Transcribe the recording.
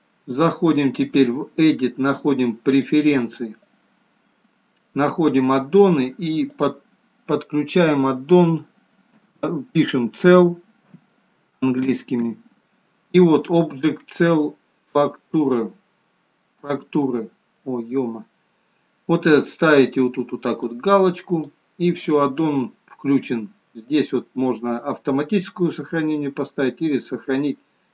Заходим теперь в Edit, находим преференции, находим аддоны и подключаем аддон, пишем cell английскими. И вот Object Cell фактуры. Ой, ё-мо. Вот этот ставите вот тут вот так вот галочку, и все, аддон включен. Здесь вот можно автоматическое сохранение поставить или сохранить